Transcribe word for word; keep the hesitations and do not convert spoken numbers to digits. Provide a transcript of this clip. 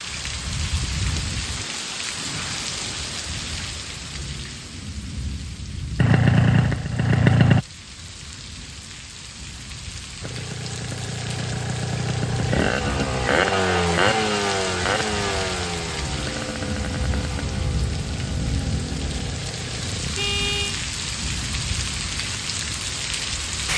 (no speech)